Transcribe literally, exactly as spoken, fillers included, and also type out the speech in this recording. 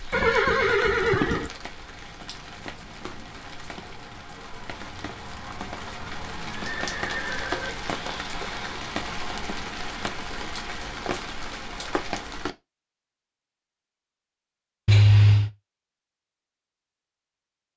(no speech)